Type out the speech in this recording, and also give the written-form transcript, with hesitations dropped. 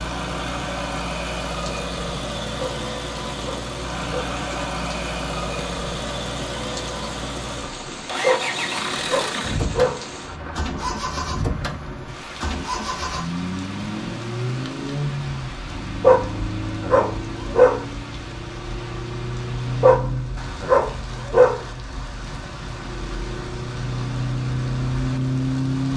(no speech)